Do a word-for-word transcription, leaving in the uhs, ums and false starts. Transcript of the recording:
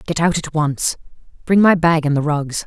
Get out at once. Bring my bag and the rugs.